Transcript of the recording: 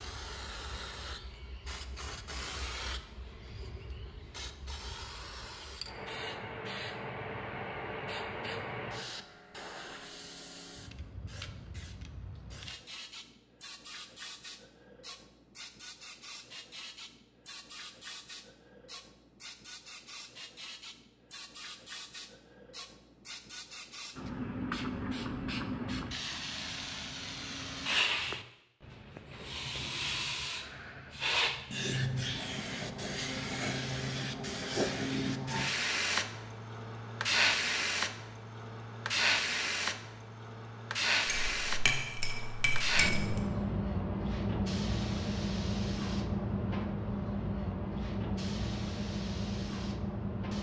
(no speech)